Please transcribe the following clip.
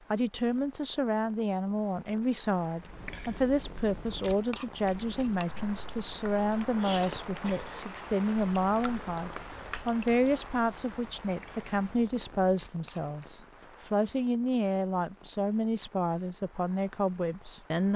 I determined to surround the animal on every side, and for this purpose ordered the judges and matrons to surround the morass with nets extending a mile in height, on various parts of which net the company disposed themselves, floating in the air like so many spiders upon their cobwebs.